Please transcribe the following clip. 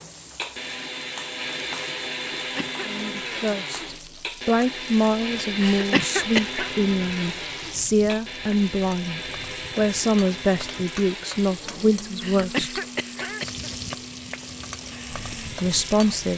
And first, blank miles of moor sweep inland, sere and blind, where summer's best rebukes not winter's worst. Responsive